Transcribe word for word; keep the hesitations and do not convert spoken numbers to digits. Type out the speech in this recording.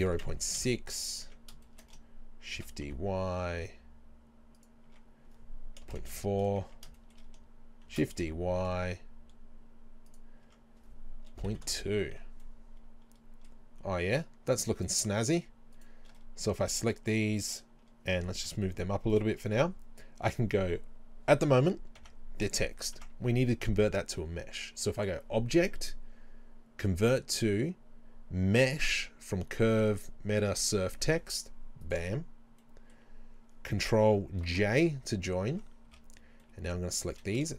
zero point six, shift D Y, zero point four, shift D Y, zero point two. Oh yeah, that's looking snazzy. So if I select these and let's just move them up a little bit for now, I can go, at the moment, they're text. We need to convert that to a mesh. So if I go object, convert to mesh from curve, meta, surf, text, bam. Control J to join. And now I'm going to select these